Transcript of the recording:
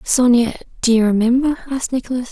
"Sonia, do you remember?" asked Nicholas.